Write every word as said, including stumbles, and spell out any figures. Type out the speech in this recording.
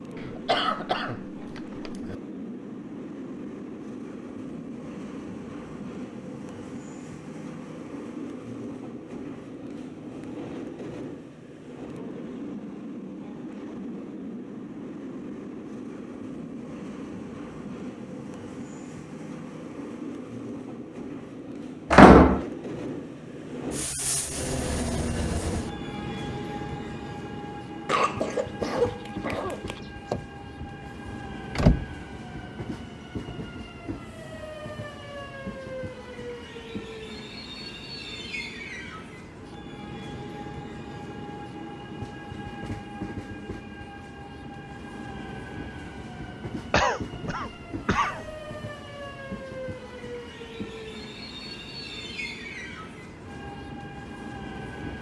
(no speech)